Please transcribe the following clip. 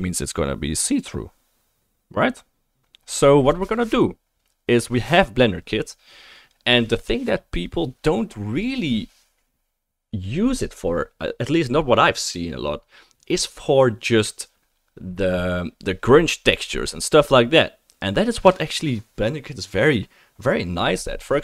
means it's going to be see-through, right? So what we're going to do is we have Blender Kit, and the thing that people don't really use it for, at least not what I've seen a lot, is for just the grunge textures and stuff like that. And that is what actually Blender Kit is very, very nice at. For